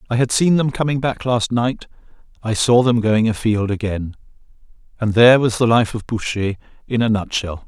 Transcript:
I had seen them coming back last night. I saw them going afield again. And there was the life of Boucher in a nutshell.